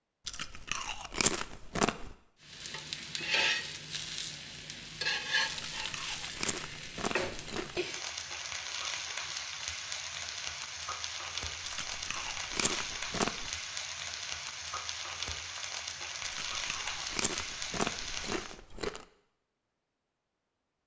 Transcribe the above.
(no speech)